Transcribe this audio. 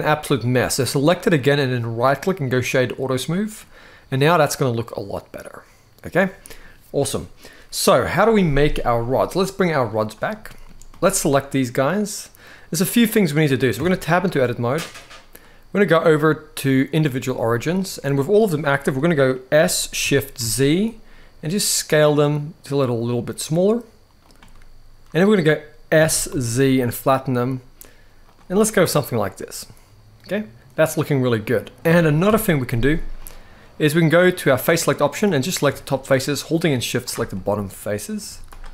absolute mess. So select it again and then right click and go shade auto smooth. And now that's going to look a lot better. Okay, awesome. So how do we make our rods? Let's bring our rods back. Let's select these guys. There's a few things we need to do. So we're going to tab into edit mode. We're going to go over to individual origins, and with all of them active, we're going to go S, Shift, Z, and just scale them to a little bit smaller. And then we're going to go S, Z, and flatten them. And let's go something like this. Okay, that's looking really good. And another thing we can do is we can go to our face select option and just select the top faces, holding in Shift, select the bottom faces.